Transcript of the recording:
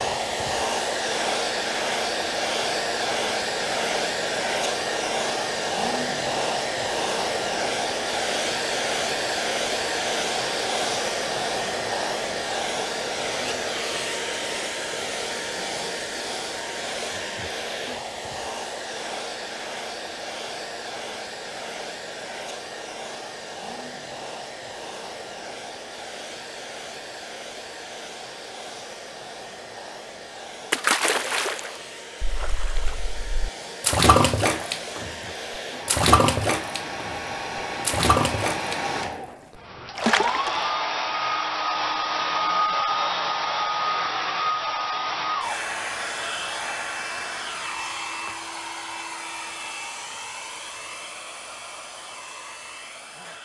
(no speech)